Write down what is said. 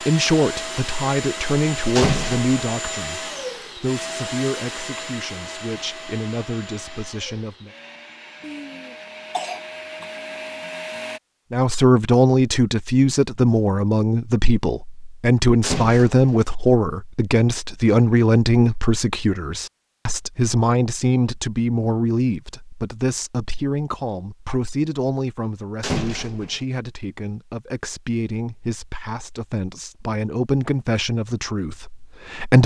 In short, the tide turning towards the new doctrine, those severe executions which, in another disposition of men, now served only to diffuse it the more among the people, and to inspire them with horror against the unrelenting persecutors. His mind seemed to be more relieved, but this appearing calm proceeded only from the resolution which he had taken of expiating his past offense by an open confession of the truth, and